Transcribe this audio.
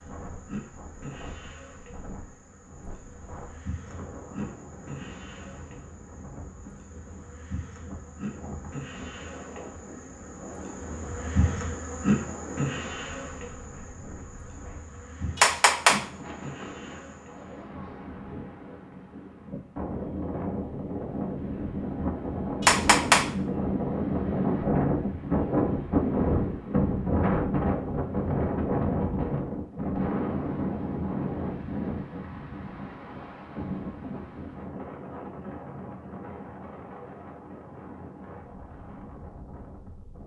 (no speech)